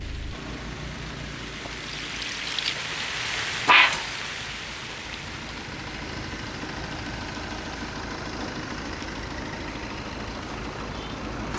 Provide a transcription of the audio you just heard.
(no speech)